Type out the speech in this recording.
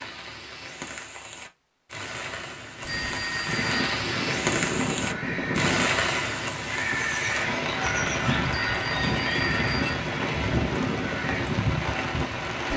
(no speech)